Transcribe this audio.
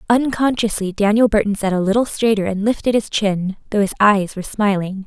Unconsciously, Daniel Burton sat a little straighter and lifted his chin, though his eyes were smiling.